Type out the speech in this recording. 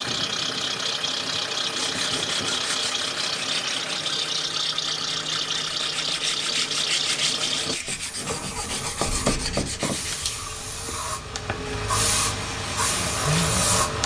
(no speech)